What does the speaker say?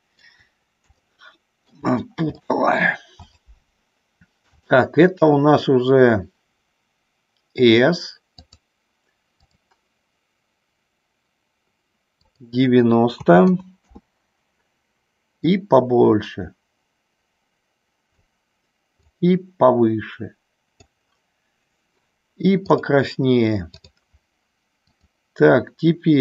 Так, это у нас уже S90 и побольше и повыше и покраснее. Так, теперь